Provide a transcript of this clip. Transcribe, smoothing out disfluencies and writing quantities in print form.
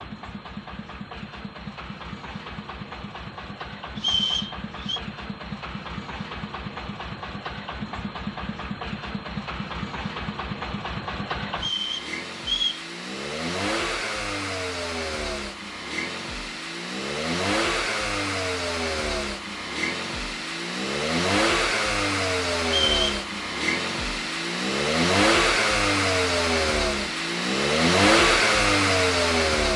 (no speech)